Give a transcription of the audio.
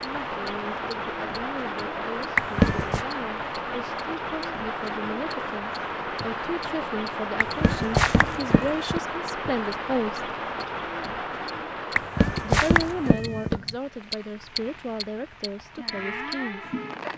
Nothing to add more, but I was thinking about I still trust before the magnificence. I keep referring for the attentions of his gracious and splendid host. The very women were exhorted by their spiritual directors to carry skins.